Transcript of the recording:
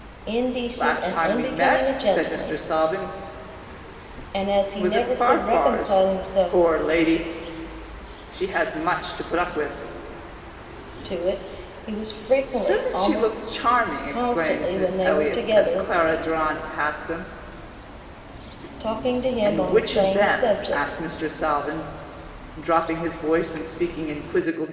indecent, last time we met, said Mr. Salvin, and as he never could reconcile himself, poor lady, she has much to put up with. To it, he was frequently, doesn't she look charming, exclaimed Miss Elliot as Clara Durrant passed them. Talking to him on the same subject. Asked Mr. Salvin, dropping his voice and speaking in quizzical